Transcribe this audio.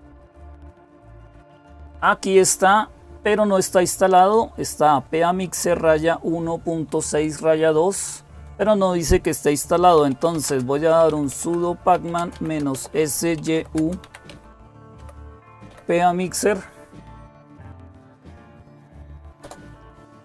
Aquí está, pero no está instalado. Está PA-Mixer raya 1.6 raya 2, pero no dice que esté instalado. Entonces voy a dar un sudo pacman -syu PA-Mixer.